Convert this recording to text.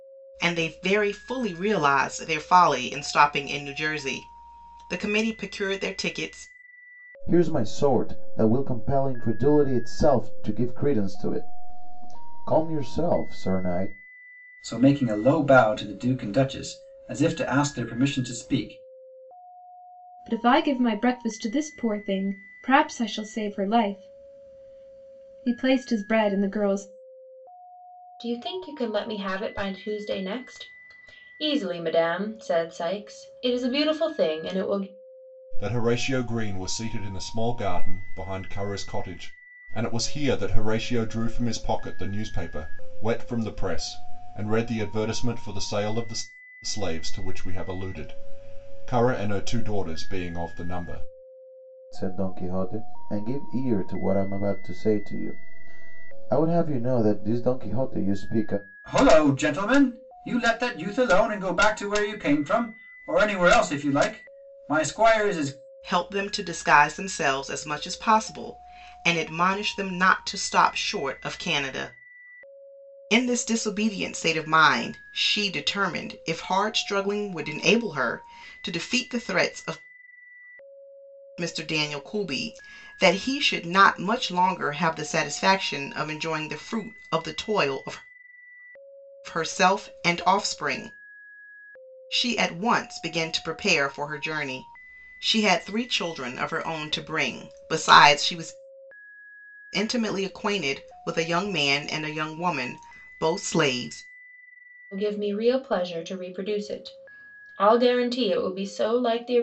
and they very fully realized their folly in stopping in New Jersey. The committee procured their tickets. Here's my sword that will compel incredulity itself to give credence to it. Calm yourself, Sir Knight. So making a low bow to the Duke and Duchess, as if to ask their permission to speak. But if I give my breakfast to this poor thing, perhaps I shall save her life. He placed his bread in the girl's. Do you think you could let me have it by Tuesday next? Easily, madame, said Sikes. It is a beautiful thing, and it will... That Horatio Green was seated in a small garden behind Currer's cottage, and it was here that Horatio drew from his pocket the newspaper, wet from the press, and read the advertisement for the sale of the slaves to which we have alluded, Currer and her 2 daughters being of the number. Said Don Quixote, and give ear to what I am about to say to you. I would have you know that this Don Quixote you speak of... Hullo, gentlemen! You let that youth alone and go back to where you came from, or anywhere else if you like. My squire is as... Help them to disguise themselves as much as possible, and admonish them not to stop short of Canada. In this disobedient state of mind, she determined, if hard struggling would enable her, to defeat the threats of Mr. Daniel Coolby, that he should not much longer have the satisfaction of enjoying the fruit of the toil of herself and offspring. She at once began to prepare for her journey. She had 3 children of her own to bring. Besides, she was intimately acquainted with a young man and a young woman, both slaves. It will give me real pleasure to reproduce it. I'll guarantee it will be so like the